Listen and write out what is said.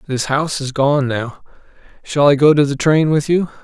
This house is gone now. Shall I go to the train with you?